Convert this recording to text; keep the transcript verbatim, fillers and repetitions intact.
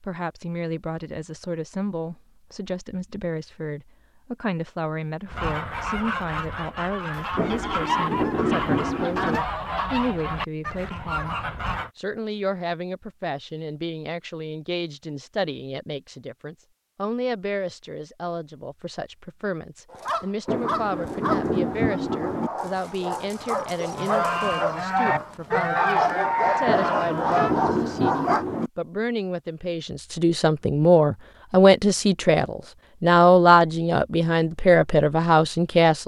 "Perhaps he merely brought it as a sort of symbol," suggested Mister Beresford, "a kind of flowery metaphor, signifying that all Ireland, in his person, is at our disposal, only waiting to be played upon." "Certainly your having a profession and being actually engaged in studying it makes a difference. Only a barrister is eligible for such preferments, and Mister Micawber could not be a barrister without being entered at an inner court as a student for five years, satisfied with all his proceedings. But burning with impatience to do something more, I went to see Traddles, now lodging up behind the parapet of a house in Castle